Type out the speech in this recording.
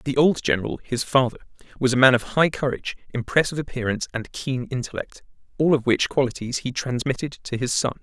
The old general, his father, was a man of high courage, impressive appearance, and keen intellect, all of which qualities he transmitted to his son.